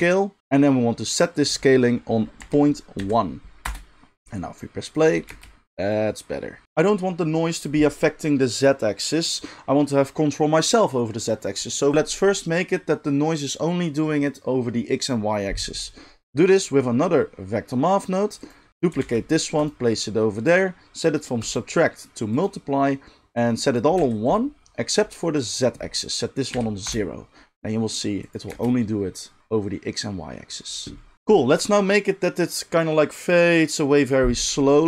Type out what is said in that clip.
scale, and then we want to set this scaling on 0.1. And now if we press play, that's better. I don't want the noise to be affecting the Z-axis. I want to have control myself over the Z-axis. So let's first make it that the noise is only doing it over the X and Y axis. Do this with another vector math node. Duplicate this one, place it over there, set it from subtract to multiply, and set it all on 1, except for the Z-axis. Set this one on 0. And you will see it will only do it over the X and Y axis. Cool, let's now make it that it's kind of like fades away very slowly.